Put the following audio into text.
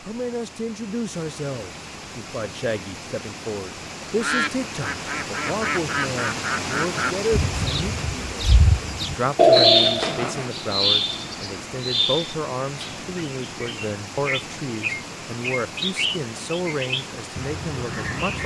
Permit us to introduce ourselves, replied Shaggy, stepping forward. This is TikTok, the Clockwork Man, who works better than some new people. She dropped to her knees, facing the flowers, and extended both her arms pleadingly toward the core of trees, and wore a few skins so arranged as to make him look as much